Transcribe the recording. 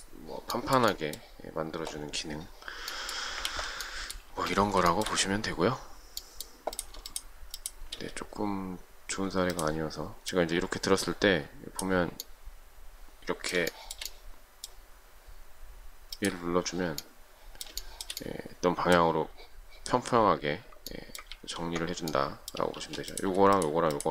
뭐 판판하게 만들어주는 기능, 뭐 이런 거라고 보시면 되고요. 네, 조금 좋은 사례가 아니어서 제가 이제 이렇게 들었을 때 보면 이렇게 얘를 눌러주면 어떤 방향으로 평평하게 정리를 해준다 라고 보시면 되죠. 요거랑 요거랑 요거